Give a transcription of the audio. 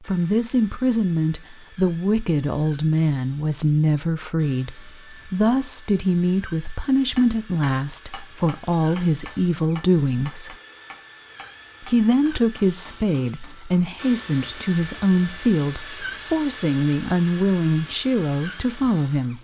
From this imprisonment the wicked old man was never freed. Thus did he meet with punishment at last for all his evil doings. He then took his spade and hastened to his own field, forcing the unwilling Shiro to follow him.